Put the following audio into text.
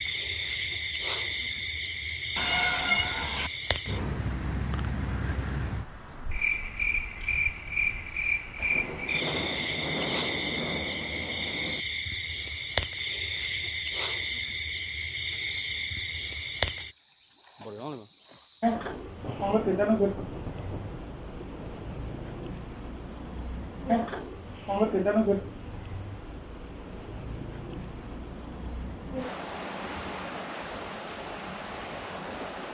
(no speech)